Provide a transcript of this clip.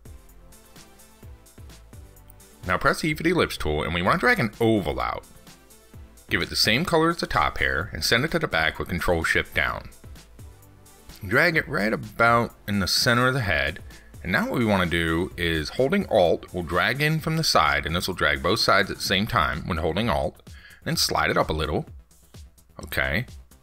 Now press E for the ellipse tool, and we want to drag an oval out. Give it the same color as the top hair, and send it to the back with Control-Shift down. Drag it right about in the center of the head, and now what we want to do is, holding Alt, we'll drag in from the side, and this will drag both sides at the same time when holding Alt, then slide it up a little. Okay,